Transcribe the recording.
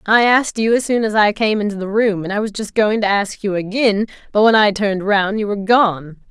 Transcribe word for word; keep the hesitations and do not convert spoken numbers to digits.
I asked you as soon as I came into the room, and I was just going to ask you again, but when I turned round you were gone.